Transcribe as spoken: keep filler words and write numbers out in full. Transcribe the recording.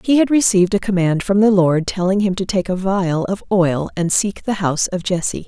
He had received a command from the Lord telling him to take a vial of oil and seek the house of Jesse.